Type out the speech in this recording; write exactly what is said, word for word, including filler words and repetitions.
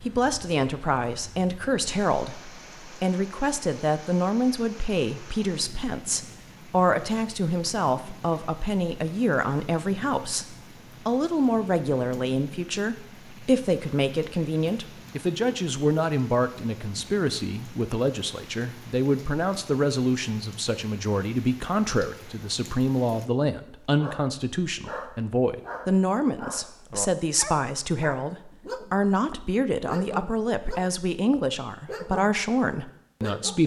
He blessed the enterprise and cursed Harold, and requested that the Normans would pay Peter's pence, or a tax to himself of a penny a year on every house, a little more regularly in future, if they could make it convenient. If the judges were not embarked in a conspiracy with the legislature, they would pronounce the resolutions of such a majority to be contrary to the supreme law of the land, unconstitutional and void. The Normans, said these spies to Harold, are not bearded on the upper lip as we English are, but are shorn. Not speak